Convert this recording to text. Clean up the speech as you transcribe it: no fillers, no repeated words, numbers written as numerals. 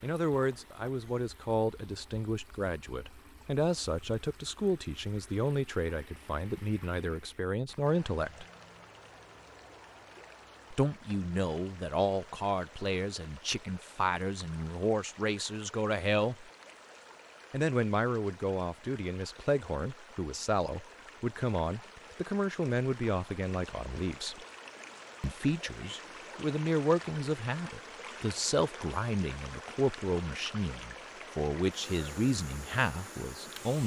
In other words, I was what is called a distinguished graduate, and as such I took to school teaching as the only trade I could find that need neither experience nor intellect. Don't you know that all card players and chicken fighters and horse racers go to hell? And then when Myra would go off duty and Miss Cleghorn, who was sallow, would come on, the commercial men would be off again like autumn leaves. Features were the mere workings of habit, the self-grinding of the corporal machine, for which his reasoning half was only